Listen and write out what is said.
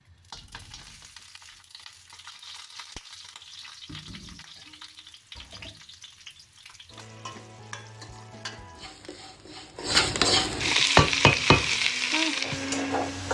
(no speech)